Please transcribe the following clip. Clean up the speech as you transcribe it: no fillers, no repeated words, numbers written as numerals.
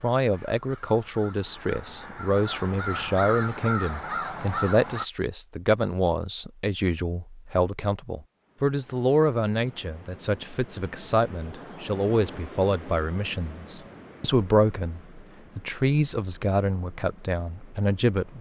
cry of agricultural distress rose from every shire in the kingdom, and for that distress the government was, as usual, held accountable. For it is the law of our nature that such fits of excitement shall always be followed by remissions. These were broken. The trees of his garden were cut down, and a gibbet